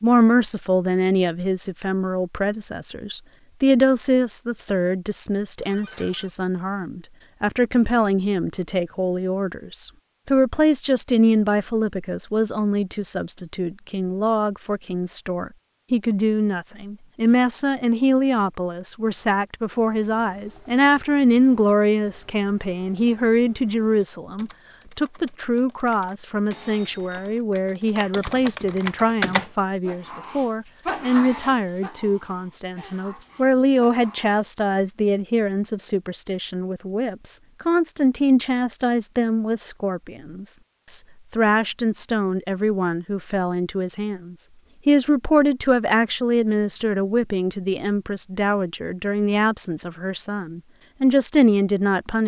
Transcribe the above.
more merciful than any of his ephemeral predecessors. Theodosius III dismissed Anastasius unharmed, after compelling him to take holy orders. To replace Justinian by Philippicus was only to substitute King Log for King Stork. He could do nothing. Emesa and Heliopolis were sacked before his eyes, and after an inglorious campaign he hurried to Jerusalem, took the true cross from its sanctuary where he had replaced it in triumph 5 years before, and retired to Constantinople, where Leo had chastised the adherents of superstition with whips. Constantine chastised them with scorpions, thrashed and stoned every one who fell into his hands. He is reported to have actually administered a whipping to the Empress Dowager during the absence of her son, and Justinian did not punish